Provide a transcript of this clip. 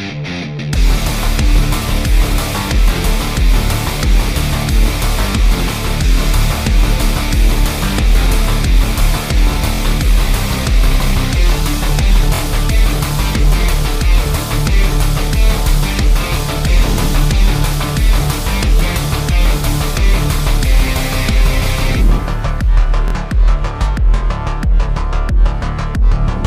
(no speech)